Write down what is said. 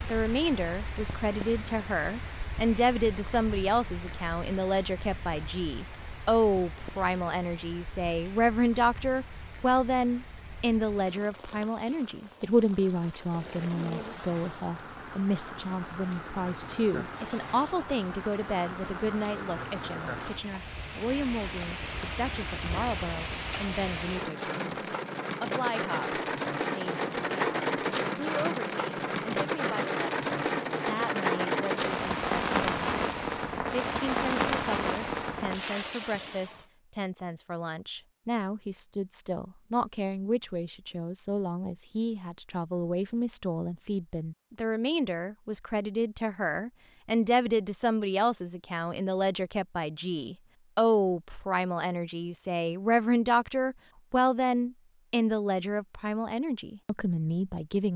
The remainder was credited to her and debited to somebody else's account in the ledger kept by G. Oh, primal energy, you say, Reverend Doctor? Well then, in the ledger of primal energy. It wouldn't be right to ask anyone else to go with her and miss the chance of winning the prize too. It's an awful thing to go to bed with a goodnight look at General Kitchener, William Muldoon, the Duchess of Marlborough, and Ben Venuto. A fly cop flew over to me and took me by the legs. That money was the 15 cents for supper, 10 cents for breakfast, 10 cents for lunch. Now he stood still, not caring which way she chose so long as he had to travel away from his stall and feed bin. The remainder was credited to her and debited to somebody else's account in the ledger kept by G. Oh, primal energy, you say, Reverend Doctor? Well then, in the ledger of primal energy. Welcome me by giving